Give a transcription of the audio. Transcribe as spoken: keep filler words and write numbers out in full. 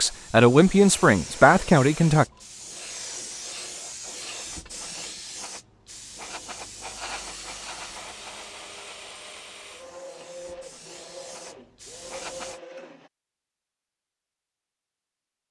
Parks at Olympian Springs, Bath County, Kentucky.